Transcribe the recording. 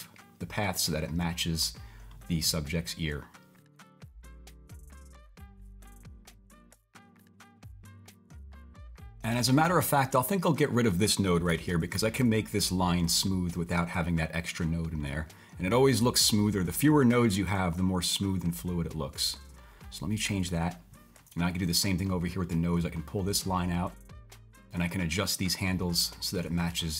the path so that it matches the subject's ear. And as a matter of fact, I think I'll get rid of this node right here because I can make this line smooth without having that extra node in there. And it always looks smoother. The fewer nodes you have, the more smooth and fluid it looks. So let me change that. And I can do the same thing over here with the nose. I can pull this line out and I can adjust these handles so that it matches